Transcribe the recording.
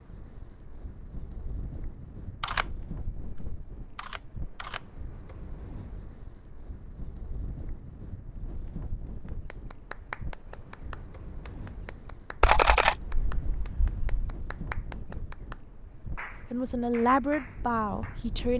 And with an elaborate bow, he turned